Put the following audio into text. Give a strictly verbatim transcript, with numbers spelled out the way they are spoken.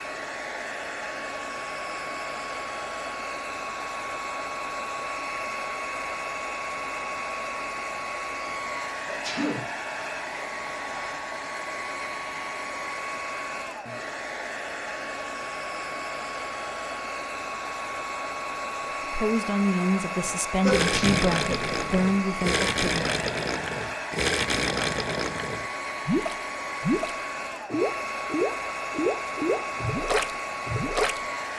Posed on the ends of the suspended T bracket, burned with an octagon.